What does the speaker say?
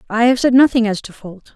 I have said nothing as to fault.